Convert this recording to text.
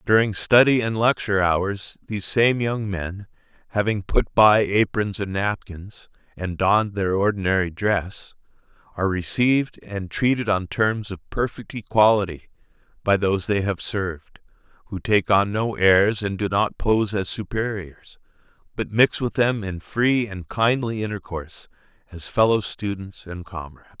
During study and lecture hours, these same young men, having put by aprons and napkins and donned their ordinary dress, are received and treated on terms of perfect equality by those they have served, who take on no airs and do not pose as superiors, but mix with them in free and kindly intercourse as fellow students and comrades.